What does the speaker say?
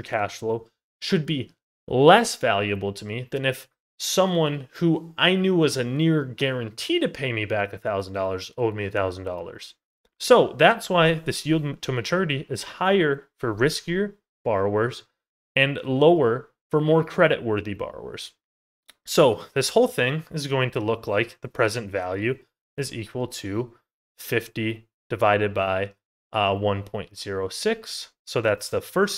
cash flow should be less valuable to me than if someone who I knew was a near guarantee to pay me back $1,000 owed me $1,000. So that's why this yield to maturity is higher for riskier borrowers and lower for more credit-worthy borrowers. So this whole thing is going to look like the present value is equal to 50 divided by 1.06. So that's the first